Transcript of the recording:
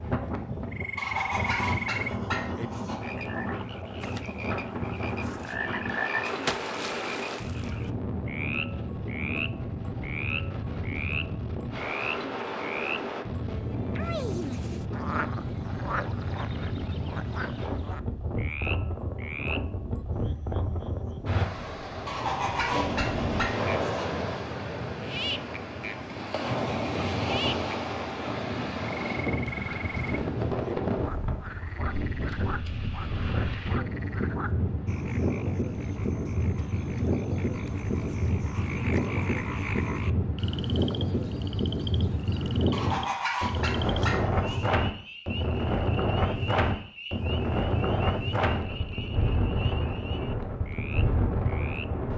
(no speech)